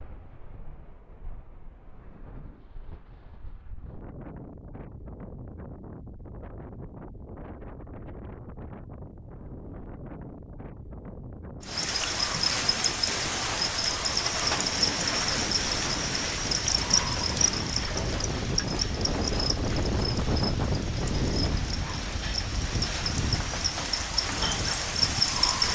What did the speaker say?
(no speech)